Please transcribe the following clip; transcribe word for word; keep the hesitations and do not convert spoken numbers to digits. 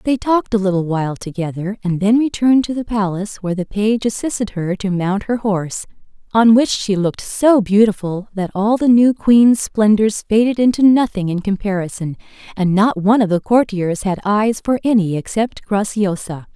They talked a little while together and then returned to the palace, where the page assisted her to mount her horse, on which she looked so beautiful that all the new queen's splendors faded into nothing in comparison, and not one of the courtiers had eyes for any except Graciosa.